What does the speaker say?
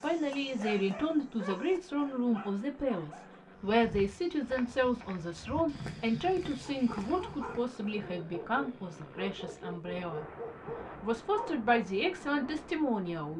Finally, they returned to the great throne room of the palace, where they seated themselves on the throne and tried to think what could possibly have become of the precious umbrella. It was fostered by the excellent testimonial